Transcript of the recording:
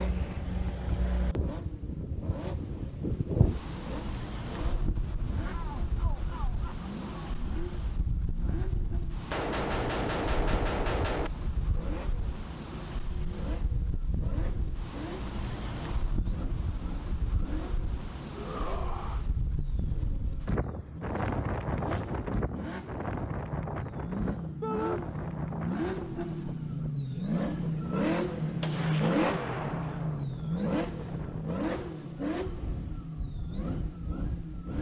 (no speech)